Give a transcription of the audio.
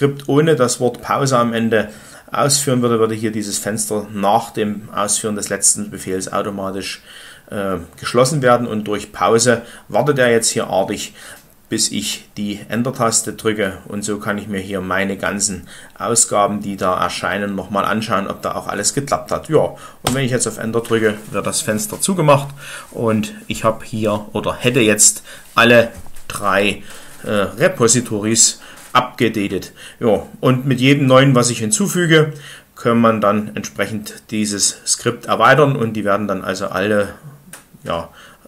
Skript ohne das Wort Pause am Ende ausführen würde, würde hier dieses Fenster nach dem Ausführen des letzten Befehls automatisch geschlossen werden, und durch Pause wartet er jetzt hier artig, bis ich die Enter-Taste drücke, und so kann ich mir hier meine ganzen Ausgaben, die da erscheinen, nochmal anschauen, ob da auch alles geklappt hat. Ja, und wenn ich jetzt auf Enter drücke, wird das Fenster zugemacht und ich habe hier oder hätte jetzt alle 3 Repositories abgedatet. Ja, und mit jedem neuen, was ich hinzufüge, kann man dann entsprechend dieses Skript erweitern, und die werden dann also alle